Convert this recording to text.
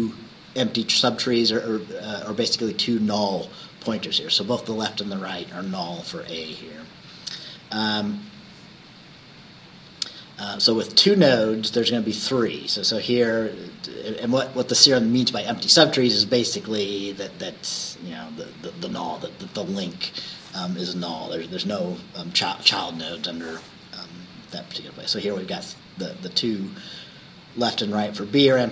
empty subtrees are basically two null pointers here. So both the left and the right are null for A here. So with two nodes, there's going to be three. So here, and what the theorem means by empty subtrees is basically that the null, that the link is null. There's no child nodes under that particular place. So here we've got the two left and right for B are empty.